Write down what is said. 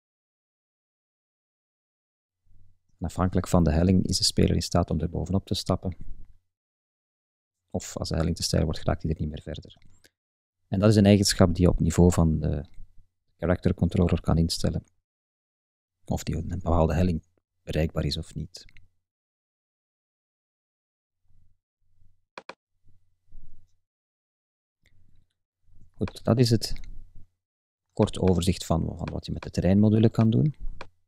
En afhankelijk van de helling is de speler in staat om er bovenop te stappen. Of als de helling te steil wordt, geraakt hij er niet meer verder. En dat is een eigenschap die je op niveau van de character controller kan instellen. Of die een bepaalde helling bereikbaar is of niet. Goed, dat is het kort overzicht van wat je met de terreinmodule kan doen.